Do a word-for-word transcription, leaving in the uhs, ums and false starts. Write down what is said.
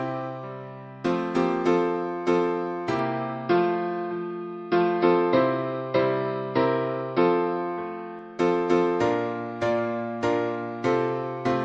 (no speech)